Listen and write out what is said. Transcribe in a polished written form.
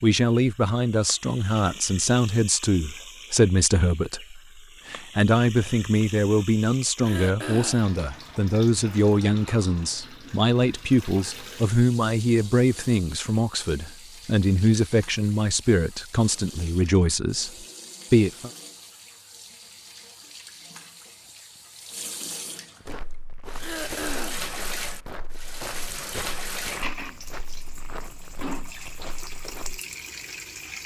We shall leave behind us strong hearts and sound heads too, said Mr. Herbert. And I bethink me there will be none stronger or sounder than those of your young cousins, my late pupils, of whom I hear brave things from Oxford, and in whose affection my spirit constantly rejoices. Be it